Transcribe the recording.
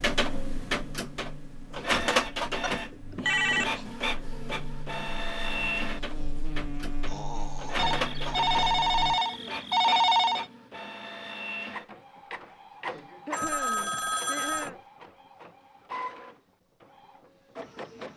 (no speech)